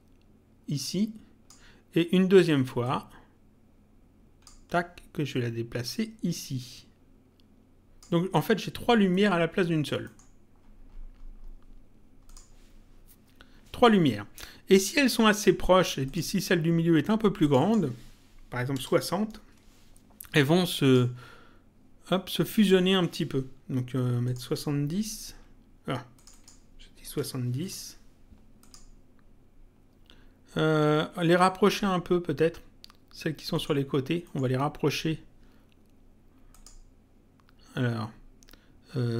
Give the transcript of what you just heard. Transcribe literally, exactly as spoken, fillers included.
ici, et une deuxième fois, tac, que je vais la déplacer ici. Donc en fait, j'ai trois lumières à la place d'une seule. Trois lumières. Et si elles sont assez proches, et puis si celle du milieu est un peu plus grande, par exemple soixante, elles vont se, hop, se fusionner un petit peu. Donc euh, mettre soixante-dix. Ah, je dis soixante-dix. Euh, les rapprocher un peu peut-être. Celles qui sont sur les côtés, on va les rapprocher. Alors, euh,